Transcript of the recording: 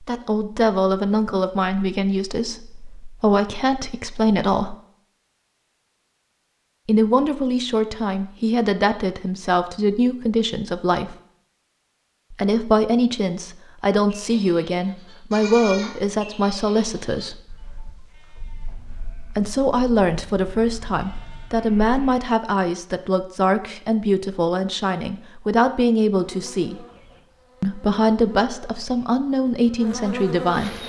That old devil of an uncle of mine began Eustace. Oh, I can't explain it all. In a wonderfully short time, he had adapted himself to the new conditions of life. And if by any chance I don't see you again, my will is at my solicitor's. And so I learned for the first time that a man might have eyes that looked dark and beautiful and shining without being able to see behind the bust of some unknown 18th century divine.